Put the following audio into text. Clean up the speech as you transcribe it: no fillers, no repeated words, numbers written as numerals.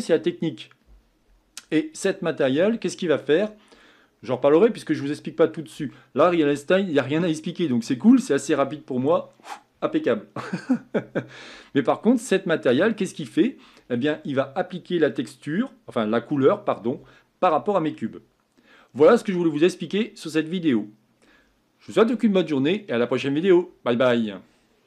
c'est la technique. Et cet matériel, qu'est-ce qu'il va faire? J'en reparlerai puisque je ne vous explique pas tout dessus. Là, Real Einstein, il n'y a rien à expliquer, donc c'est cool, c'est assez rapide pour moi. Impeccable. Mais par contre, cet matériel, qu'est-ce qu'il fait? Eh bien, il va appliquer la texture, enfin la couleur, pardon, par rapport à mes cubes. Voilà ce que je voulais vous expliquer sur cette vidéo. Je vous souhaite une bonne journée et à la prochaine vidéo. Bye bye.